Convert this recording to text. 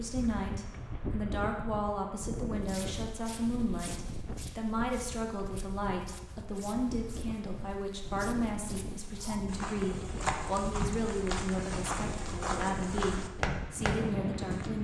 Tuesday night, and the dark wall opposite the window shuts out the moonlight that might have struggled with the light of the one dim candle by which Bartle Massey is pretending to read while he is really looking over the spectacles at Adam B, seated near the dark window.